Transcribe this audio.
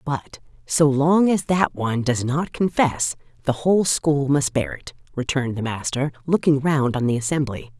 But so long as that one does not confess, the whole school must bear it," returned the master, looking round on the assembly.